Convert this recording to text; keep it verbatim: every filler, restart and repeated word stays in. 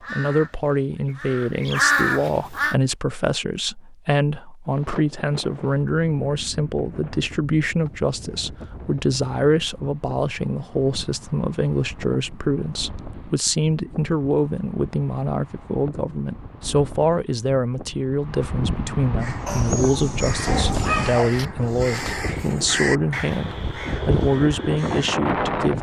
another party invade against the law and its professors, and, on pretense of rendering more simple the distribution of justice, were desirous of abolishing the whole system of English jurisprudence, which seemed interwoven with the monarchical government. So far is there a material difference between them in the rules of justice, fidelity, and loyalty, in sword in hand, and orders being issued to give